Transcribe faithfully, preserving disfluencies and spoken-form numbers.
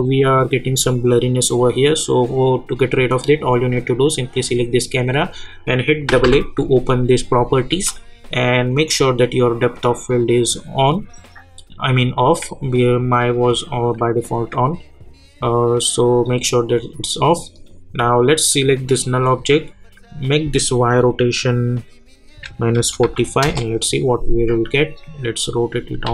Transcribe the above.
we are getting some blurriness over here. So to get rid of it, all you need to do, simply select this camera and hit double A to open these properties, and make sure that your depth of field is on, I mean off. My was uh, by default on, uh, so make sure that it's off. Now let's select this null object, make this Y rotation minus forty-five, and let's see what we will get. Let's rotate it on.